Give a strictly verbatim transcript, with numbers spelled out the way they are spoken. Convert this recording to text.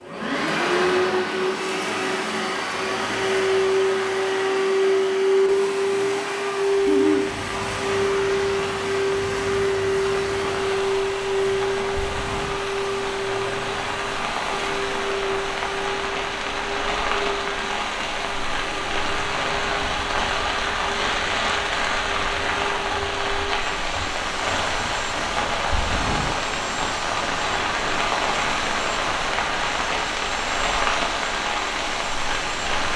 (no speech)